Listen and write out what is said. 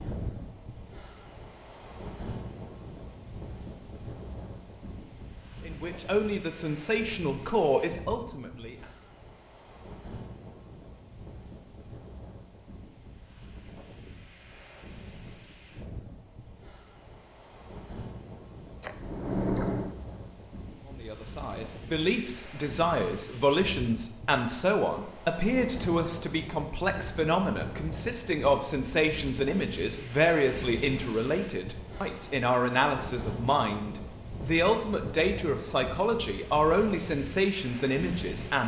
in which only the sensational core is ultimately on the other side. Beliefs, desires, volitions, and so on appeared to us to be complex phenomena consisting of sensations and images variously interrelated. In our analysis of mind, the ultimate data of psychology are only sensations and images and